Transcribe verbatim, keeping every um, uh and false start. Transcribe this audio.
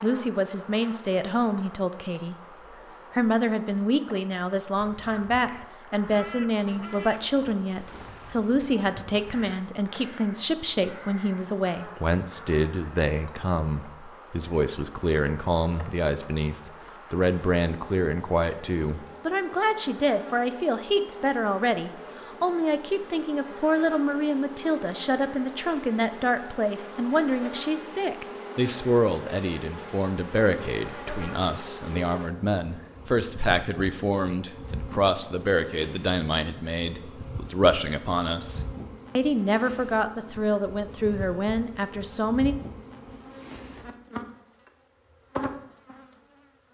Lucy was his mainstay at home, he told Katy. Her mother had been weakly now this long time back, and Bess and Nanny were but children yet, so Lucy had to take command and keep things shipshape when he was away. Whence did they come? His voice was clear and calm, the eyes beneath. The red brand clear and quiet too. But I'm glad she did, for I feel heaps better already. Only I keep thinking of poor little Maria Matilda shut up in the trunk in that dark place, and wondering if she's sick. They swirled, eddied, and formed a barricade between us and the armored men. First Pack had reformed, had crossed the barricade the dynamite had made, was rushing upon us. Katy never forgot the thrill that went through her when, after so many